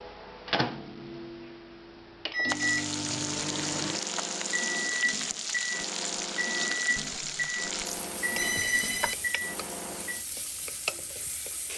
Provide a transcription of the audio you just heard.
(no speech)